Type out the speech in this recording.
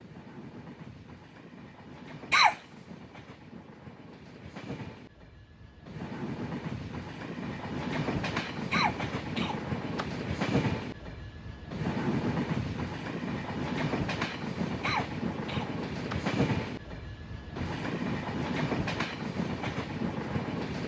(no speech)